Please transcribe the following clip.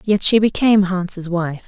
Yet she became Hans's wife.